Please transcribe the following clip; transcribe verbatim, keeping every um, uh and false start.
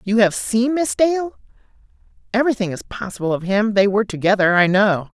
You have seen Miss Dale? Everything is possible of him. They were together, I know.